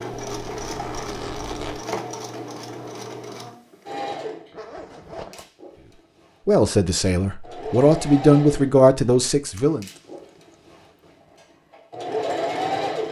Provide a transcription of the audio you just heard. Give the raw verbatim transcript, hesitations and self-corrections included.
"Well," said the sailor, "what ought to be done with regard to those six villains?"